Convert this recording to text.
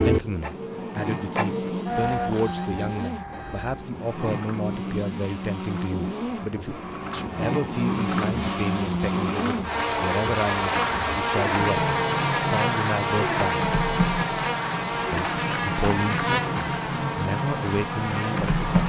Gentlemen, added the chief, turning towards the young men, perhaps the offer may not appear very tempting to you, but if you should ever feel inclined to pay me a second visit, wherever I may be, you shall be welcome. Signed, Ronaldo Brandon. Napoleon Smith. Never awakened me but to find